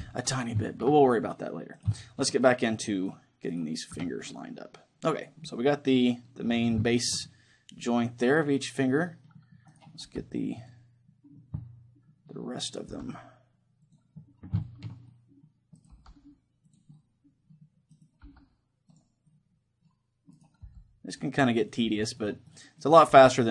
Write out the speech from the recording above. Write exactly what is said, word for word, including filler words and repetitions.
a tiny bit, but we'll worry about that later. Let's get back into getting these fingers lined up. Okay, so we got the, the main base joint there of each finger. Let's get the, the rest of them. This can kind of get tedious, but it's a lot faster than